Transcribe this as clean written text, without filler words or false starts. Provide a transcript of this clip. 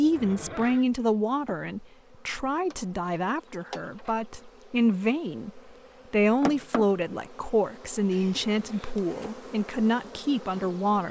even sprang into the water and tried to dive after her, but in vain. They only floated like corks in the enchanted pool and could not keep under water.